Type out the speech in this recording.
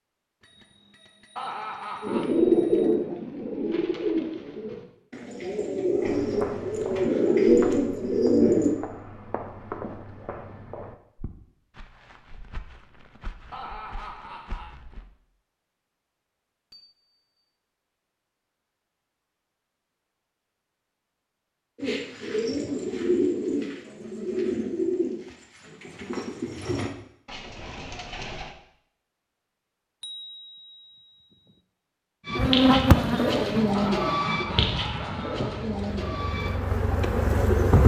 (no speech)